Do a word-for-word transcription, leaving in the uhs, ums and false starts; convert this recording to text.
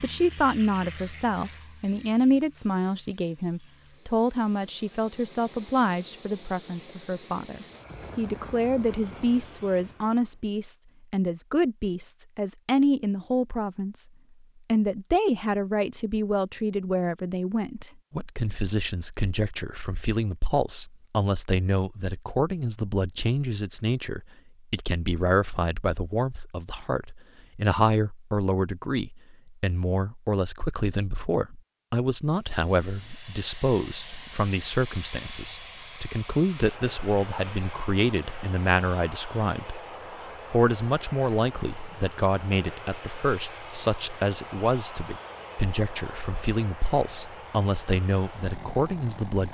But she thought not of herself, and the animated smile she gave him told how much she felt herself obliged for the preference of her father. He declared that his beasts were as honest beasts and as good beasts as any in the whole province, and that they had a right to be well treated wherever they went. What can physicians conjecture from feeling the pulse, unless they know that according as the blood changes its nature, it can be rarefied by the warmth of the heart in a higher or lower degree, and more or less quickly than before? I was not, however, disposed, from these circumstances, to conclude that this world had been created in the manner I described, for it is much more likely that God made it at the first such as it was to be. Conjecture from feeling the pulse, unless they know that according as the blood